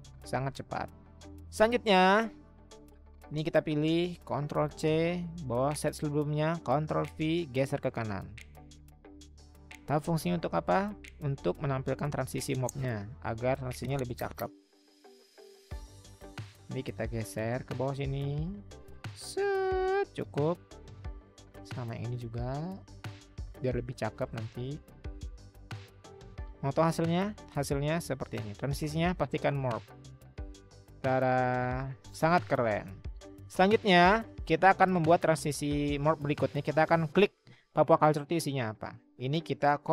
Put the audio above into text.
sangat cepat. Selanjutnya ini kita pilih Ctrl C, bawah set sebelumnya, Ctrl V, geser ke kanan. Tahu fungsinya untuk apa? Untuk menampilkan transisi mobnya agar transisinya lebih cakep. Ini kita geser ke bawah sini. Set, cukup. Sama yang ini juga, biar lebih cakep nanti. Mau tahu hasilnya? Hasilnya seperti ini. Transisinya pastikan morph. Tada, sangat keren. Selanjutnya kita akan membuat transisi morph berikutnya. Kita akan klik Papua Culture isinya apa. Ini kita